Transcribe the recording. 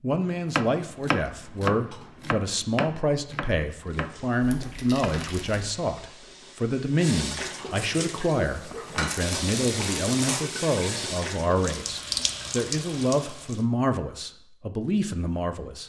One man's life or death were but a small price to pay for the acquirement of the knowledge which I sought, for the dominion I should acquire and transmit over the elemental foes of our race. There is a love for the marvelous, a belief in the marvelous,